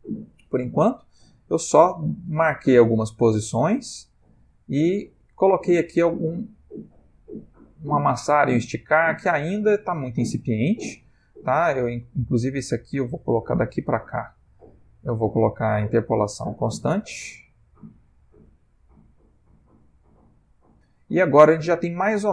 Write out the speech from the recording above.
Por enquanto, eu só marquei algumas posições e coloquei aqui um amassar e um esticar que ainda está muito incipiente. Tá? Inclusive esse aqui eu vou colocar daqui para cá. Eu vou colocar a interpolação constante. E agora a gente já tem mais ou